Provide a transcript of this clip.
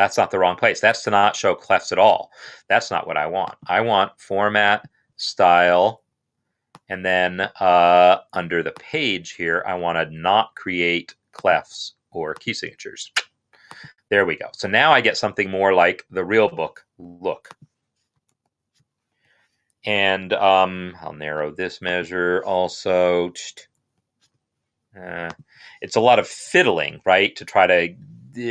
That's not the wrong place. That's to not show clefs at all. That's not what I want. I want format, style, and then under the page here, I want to not create clefs or key signatures. There we go. So now I get something more like the real book look. And I'll narrow this measure also. It's a lot of fiddling, right, to try to